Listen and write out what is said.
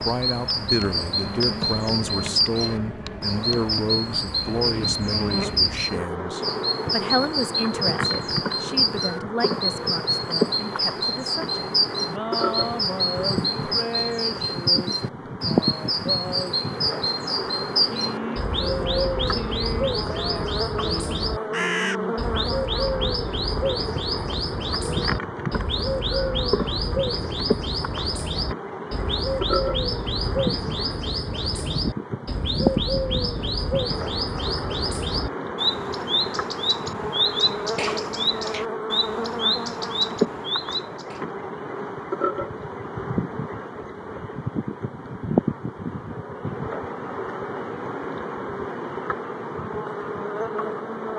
cried out bitterly that their crowns were stolen and their robes of glorious memories were shams. But Helen was interested. She had begun to like this cockspur and kept to the subject. Mama's precious, Papa's